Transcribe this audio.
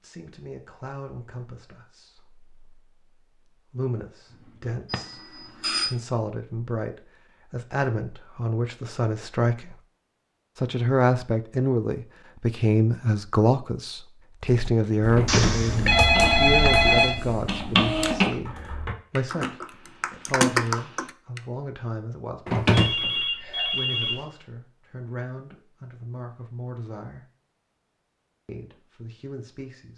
It seemed to me a cloud encompassed us. Luminous, dense, consolidated, and bright, as adamant on which the sun is striking, such that her aspect inwardly became as Glaucus, tasting of the herbs and the fear of the other gods beneath the sea. My sight followed her as long a time as it was possible. When it had lost her, turned round under the mark of more desire. Need for the human species